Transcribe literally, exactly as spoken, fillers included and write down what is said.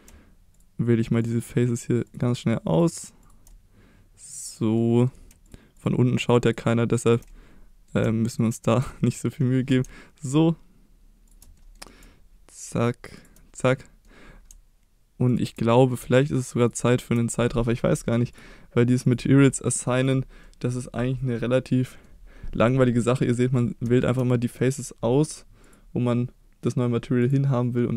wähle ich mal diese Faces hier ganz schnell aus. So, von unten schaut ja keiner, deshalb äh, müssen wir uns da nicht so viel Mühe geben. So, zack, zack. Und ich glaube, vielleicht ist es sogar Zeit für einen Zeitraffer, ich weiß gar nicht, weil dieses Materials Assignen, das ist eigentlich eine relativ langweilige Sache. Ihr seht, man wählt einfach mal die Faces aus, wo man das neue Material hinhaben will und